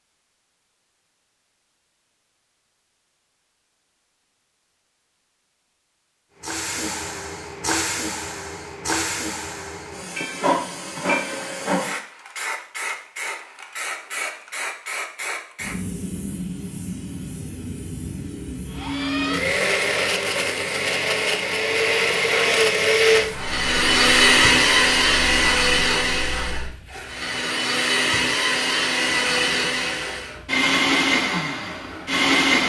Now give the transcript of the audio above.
(no speech)